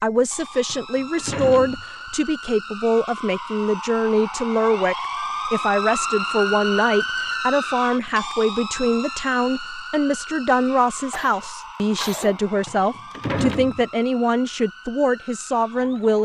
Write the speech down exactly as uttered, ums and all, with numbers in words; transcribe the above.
I was sufficiently restored to be capable of making the journey to Lerwick if I rested for one night at a farm halfway between the town and Mister Dunross's house. She said to herself, to think that anyone should thwart his sovereign will